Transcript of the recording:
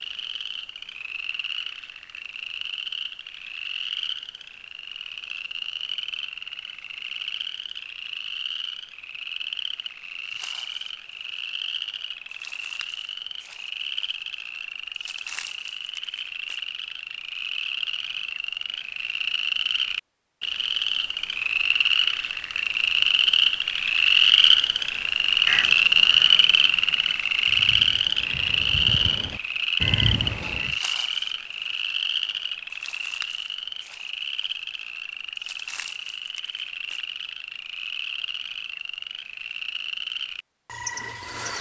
(no speech)